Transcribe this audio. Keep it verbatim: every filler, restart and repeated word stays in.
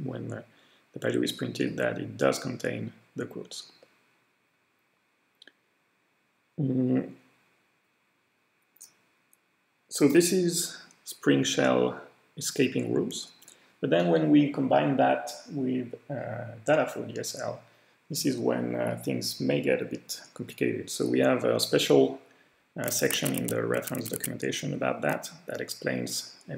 when the, the value is printed that it does contain the quotes. Mm. So this is Spring Shell escaping rules. But then when we combine that with uh, Dataflow D S L, this is when uh, things may get a bit complicated. So we have a special uh, section in the reference documentation about that, that explains